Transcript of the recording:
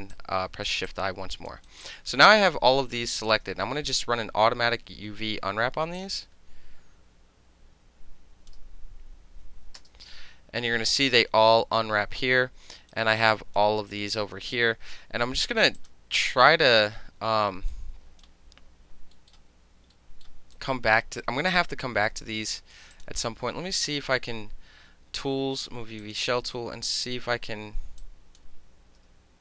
press Shift-I once more. So now I have all of these selected. I'm going to just run an automatic UV unwrap on these. And you're going to see they all unwrap here. And I have all of these over here. And I'm just going to try to come back to, I'm going to have to come back to these at some point. Let me see if I can Tools, move UV shell tool, and see if I can